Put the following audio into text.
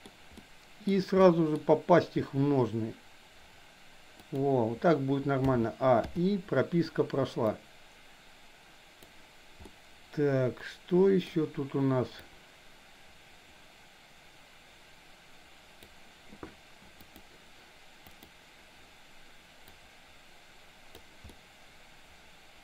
И сразу же попасть их в ножны. Вот так будет нормально. И прописка прошла. Так, что еще тут у нас?